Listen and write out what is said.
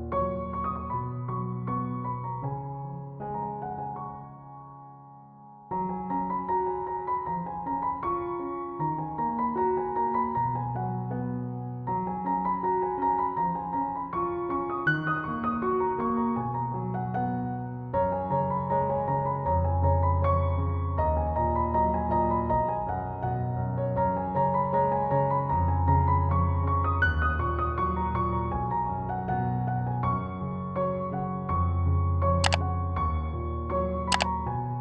(no speech)